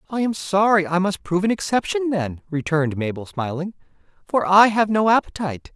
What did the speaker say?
"I am sorry I must prove an exception then," returned Mabel, smiling, "for I have no appetite.